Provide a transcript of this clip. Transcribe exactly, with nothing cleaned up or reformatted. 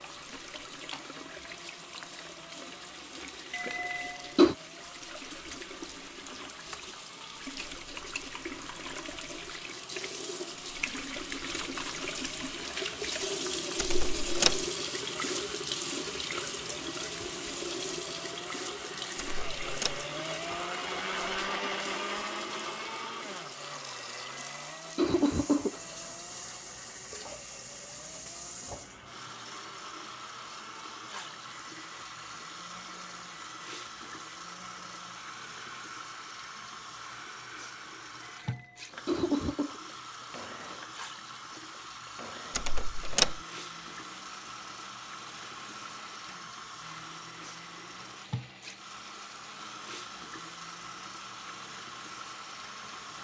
(no speech)